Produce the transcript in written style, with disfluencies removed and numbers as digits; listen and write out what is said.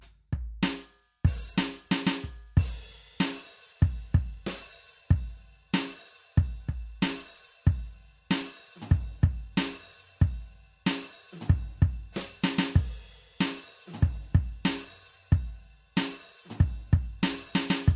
(no speech)